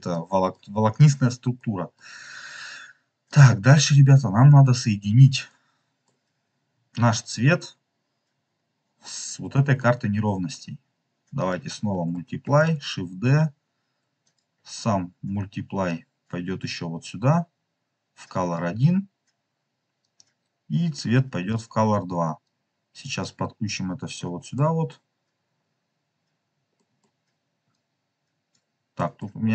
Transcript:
волокнистая структура. Так, дальше, ребята, нам надо соединить наш цвет с вот этой картой неровностей. Давайте снова multiply, Shift-D. Сам multiply пойдет еще вот сюда, в color 1. И цвет пойдет в color 2. Сейчас подключим это все вот сюда вот. Так, тут у меня